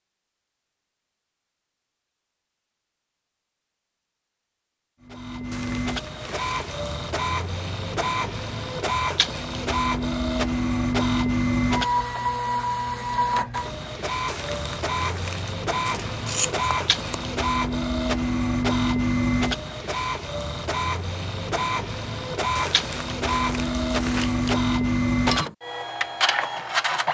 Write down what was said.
(no speech)